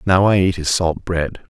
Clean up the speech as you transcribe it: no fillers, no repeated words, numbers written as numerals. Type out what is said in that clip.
Now I eat his salt bread.